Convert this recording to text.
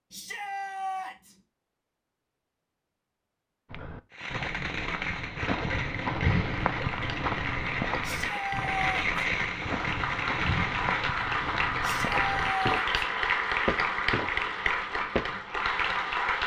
Shit!